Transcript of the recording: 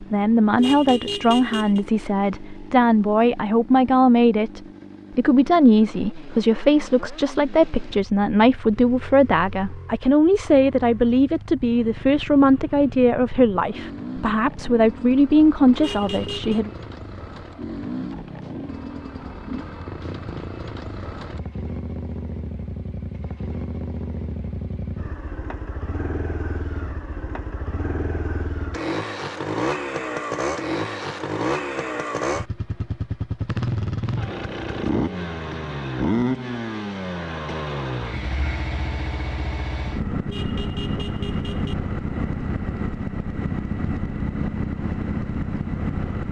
Then the man held out a strong hand as he said, "Dan boy, I hope my gal made it. It could be done easy, because your face looks just like their pictures and that knife would do for a dagger." I can only say that I believe it to be the first romantic idea of her life. Perhaps without really being conscious of it, she had...